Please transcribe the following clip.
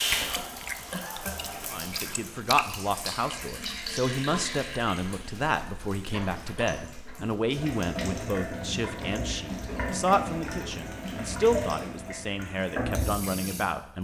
That he had forgotten to lock the house door, so he must step down and look to that before he came back to bed, and away he went with both shift and sheet. He saw it from the kitchen, and still thought it was the same hare that kept on running about, and